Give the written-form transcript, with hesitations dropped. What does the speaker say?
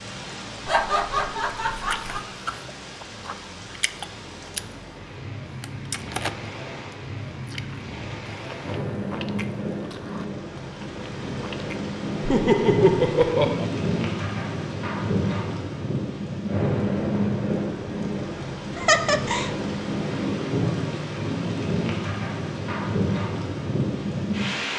(no speech)